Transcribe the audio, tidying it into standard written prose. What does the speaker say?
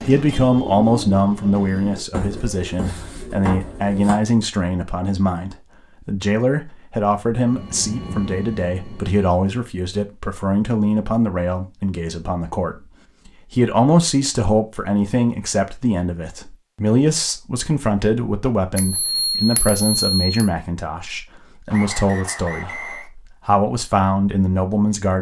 He had become almost numb from the weariness of his position and the agonizing strain upon his mind. The jailer had offered him a seat from day to day, but he had always refused it, preferring to lean upon the rail and gaze upon the court. He had almost ceased to hope for anything except the end of it. Milius was confronted with the weapon in the presence of Major Mackintosh and was told its story, how it was found in the nobleman's garden